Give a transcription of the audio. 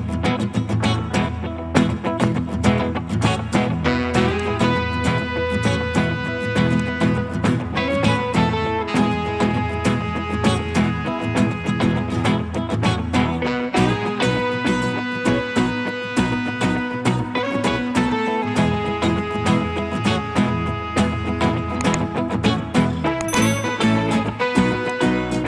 (no speech)